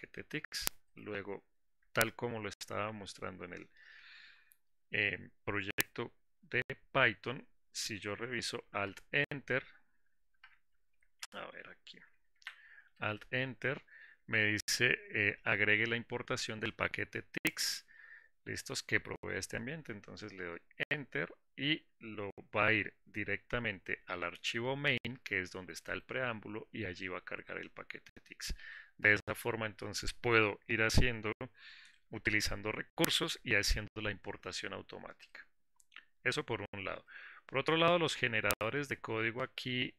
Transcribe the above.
paquete.txt, luego tal como lo estaba mostrando en el proyecto de Python, si yo reviso Alt Enter, a ver aquí, Alt Enter, me dice agregue la importación del paquete txt, listos, que provee este ambiente. Entonces le doy Enter y lo va a ir directamente al archivo main, que es donde está el preámbulo, y allí va a cargar el paquete txt. De esa forma entonces puedo ir utilizando recursos y haciendo la importación automática. Eso por un lado. Por otro lado, los generadores de código aquí